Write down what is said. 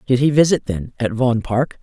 Did he visit, then, at Vaughan Park?